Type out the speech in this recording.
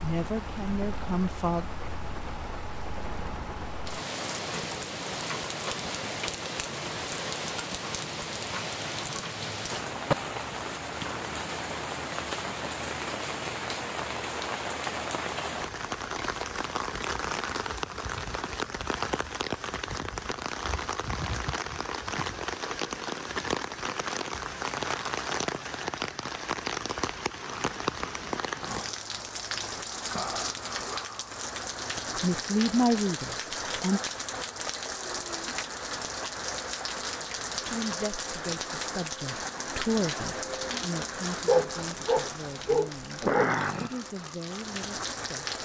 Never can there come fog. Mislead my reader and investigate the subject, tourism, in the country of advantage of world land. It is a very little step